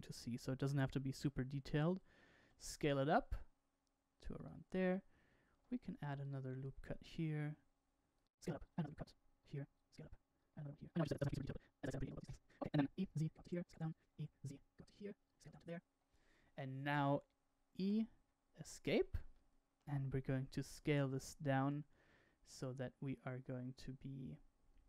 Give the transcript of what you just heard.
to see. So it doesn't have to be super detailed. Scale it up to around there. We can add another loop cut here. Scale up, another loop cut here. Scale up, another here. I know that's super detailed, as I said, about these things. Okay, and then E, Z, go to here, scale down. E, Z, go to here, scale down to there. And now E, escape. And we're going to scale this down so that we are going to be